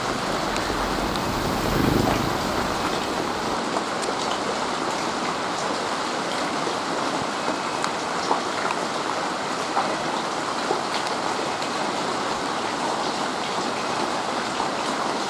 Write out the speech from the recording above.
(no speech)